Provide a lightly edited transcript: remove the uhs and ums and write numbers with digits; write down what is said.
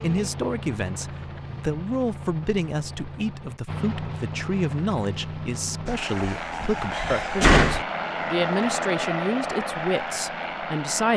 In historic events, the rule forbidding us to eat of the fruit of the tree of knowledge is specially applicable for Christians. The administration used its wits and decided